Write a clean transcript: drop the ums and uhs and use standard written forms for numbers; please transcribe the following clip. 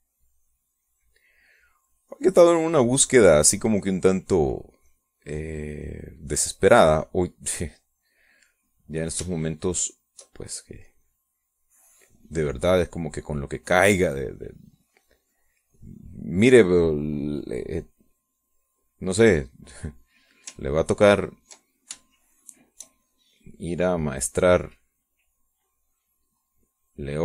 Hoy he estado en una búsqueda así como que un tanto desesperada. Hoy, ya en estos momentos, pues que de verdad es como que con lo que caiga. Mire, no sé, le va a tocar ir a maestrar León.